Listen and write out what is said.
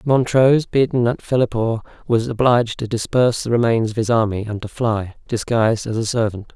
Montrose, beaten at Philiphaugh, was obliged to disperse the remains of his army and to fly, disguised as a servant.